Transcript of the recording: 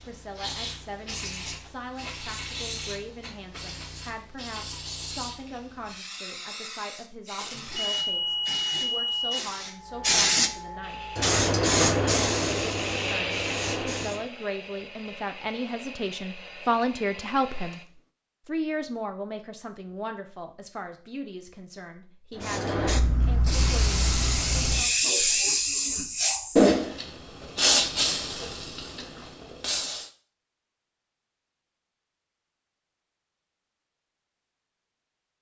Priscilla, at 17, silent, practical, brave, and handsome, had perhaps softened unconsciously at the sight of his often pale face, who worked so hard and so far into the night. When the end came and he turned, Priscilla, gravely and without any hesitation, volunteered to help him. 3 years more will make her something wonderful as far as beauty is concerned, he had hoped, answered